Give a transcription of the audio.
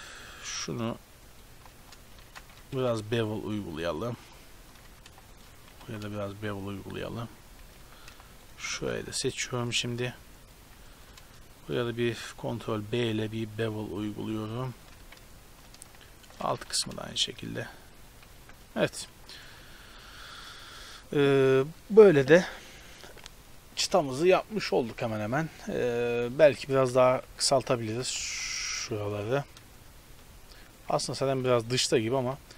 Şunu biraz bevel uygulayalım. Buraya da biraz bevel uygulayalım. Şurayı da seçiyorum şimdi. Buraya da bir Ctrl B ile bir bevel uyguluyorum. Alt kısmı da aynı şekilde. Evet. Böyle de çıtamızı yapmış olduk hemen hemen. Belki biraz daha kısaltabiliriz şuraları. Aslında zaten biraz dışta gibi ama